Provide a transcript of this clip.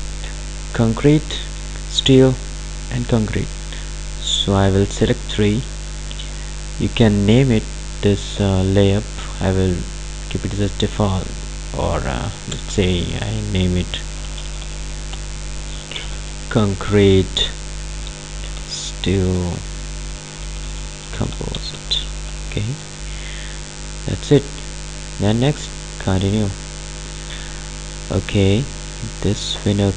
concrete, steel and concrete. So I will select 3. You can name it this layup. I will keep it as default, or let's say I name it concrete steel composite. Okay, that's it. Then next, continue. Okay, this window